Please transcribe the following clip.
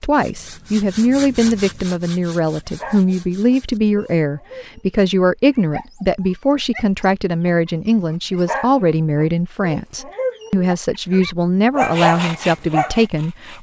Twice you have nearly been the victim of a near relative, whom you believed to be your heir, because you are ignorant that before she contracted a marriage in England she was already married in France. Who has such views will never allow himself to be taken